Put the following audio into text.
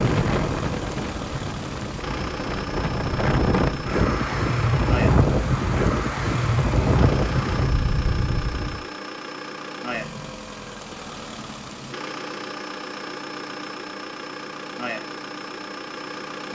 Oh yeah.